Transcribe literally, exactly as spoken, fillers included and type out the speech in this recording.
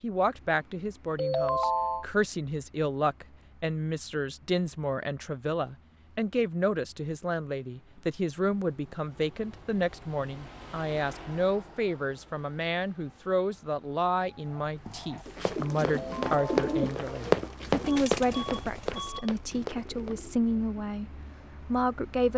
He walked back to his boarding house, cursing his ill luck and Messrs. Dinsmore and Travilla, and gave notice to his landlady that his room would become vacant the next morning. "I ask no favors from a man who throws that lie in my teeth," muttered Arthur angrily. Everything was ready for breakfast, and the tea kettle was singing away. Margaret gave